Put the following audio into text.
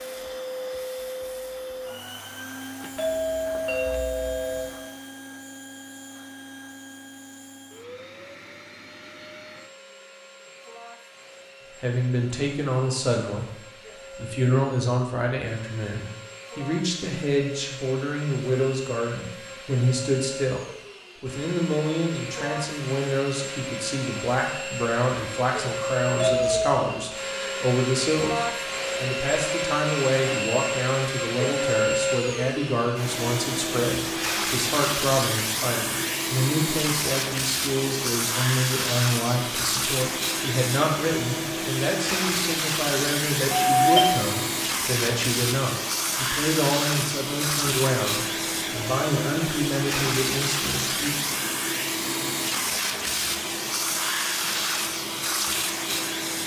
Having been taken on suddenly, the funeral is on Friday afternoon. He reached the hedge bordering the widow's garden when he stood still. Within the mullions and transom windows, he could see the black, brown, and flaxen crowns of the scholars over the sills. And to pass the time away, he walked down to the level terrace where the Abbey gardens once had spread, his heart throbbing in spite of him. In a new place like these schools, there was only the own life to support. He had not written, and that seemed to signify rather that she would come than that she would not. He put it on and suddenly turned round, and by an unpremeditated instinct,